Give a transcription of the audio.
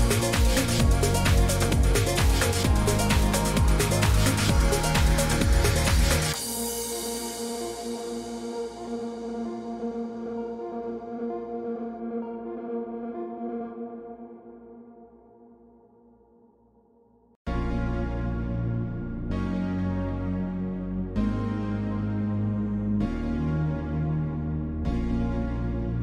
(no speech)